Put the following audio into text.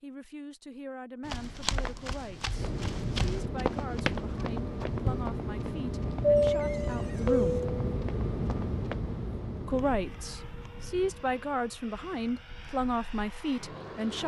He refused to hear our demand for political rights. Seized by guards from behind, flung off my feet, and shot out the room. Rights. Seized by guards from behind, flung off my feet, and shot